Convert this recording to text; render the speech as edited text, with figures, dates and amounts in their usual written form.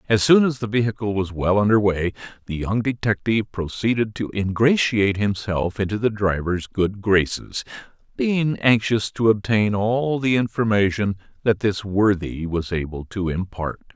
As soon as the vehicle was well under way, the young detective proceeded to ingratiate himself into the driver's good graces, being anxious to obtain all the information that this worthy was able to impart.